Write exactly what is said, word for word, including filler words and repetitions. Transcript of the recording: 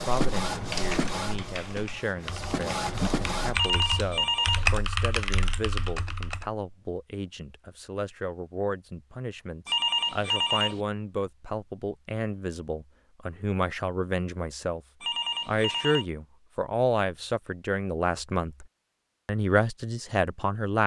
Providence appeared to me to have no share in this affair, and happily so, for instead of the invisible, impalpable agent of celestial rewards and punishments, I shall find one both palpable and visible, on whom I shall revenge myself. I assure you, for all I have suffered during the last month." And he rested his head upon her lap,